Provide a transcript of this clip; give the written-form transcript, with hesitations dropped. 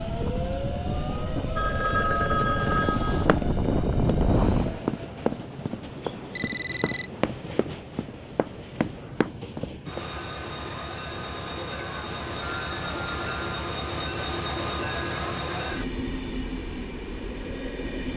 (no speech)